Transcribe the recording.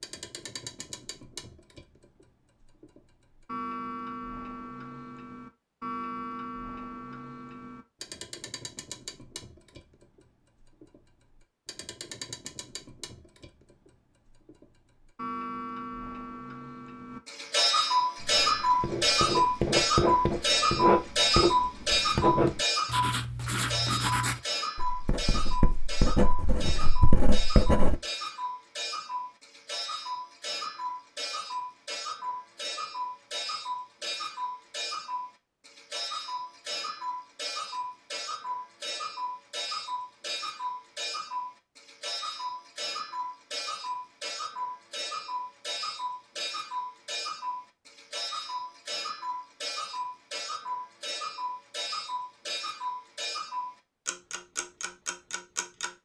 (no speech)